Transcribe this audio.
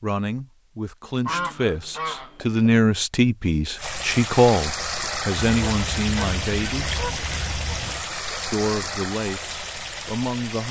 Running, with clenched fists, to the nearest teepees, she called, "Has anyone seen my baby?" Shore of the lake, among the